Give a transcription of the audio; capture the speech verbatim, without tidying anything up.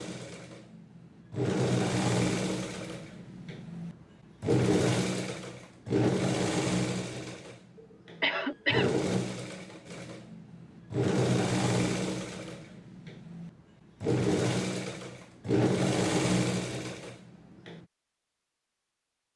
(no speech)